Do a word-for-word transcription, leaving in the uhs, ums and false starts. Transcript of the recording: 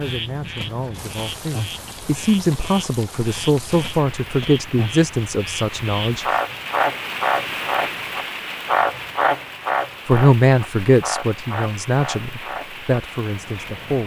The natural knowledge of all things. It seems impossible for the soul so far to forget the existence of such knowledge. For no man forgets what he knows naturally, that for instance the whole